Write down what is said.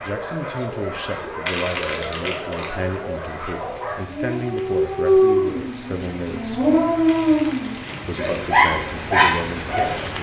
Jackson turned to a shelf of the library on which lay pen ink and paper, and standing before it rapidly wrote several notes was Arthur Johnson, to the Roman court.